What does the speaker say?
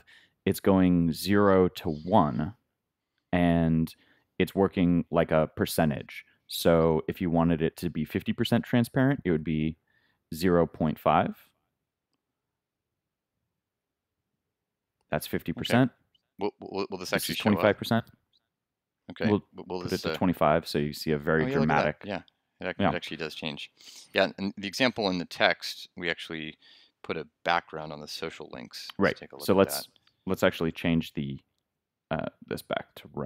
it's going 0 to 1, and it's working like a percentage. So if you wanted it to be 50% transparent, it would be 0.5. That's 50%. Okay. Will this actually show 25%? Okay. We'll put it to 25, so you see a very dramatic. Yeah, it actually does change. Yeah, and the example in the text, we actually put a background on the social links. Right. Let's take a look at that. Let's actually change the this back to red.